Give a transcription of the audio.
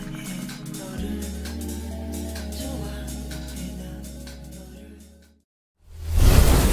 (no speech)